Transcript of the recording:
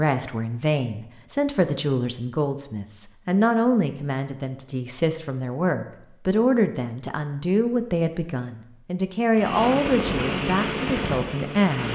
rest were in vain, sent for the jewellers and goldsmiths, and not only commanded them to desist from their work, but ordered them to undo what they had begun, and to carry all their jewels back to the sultan and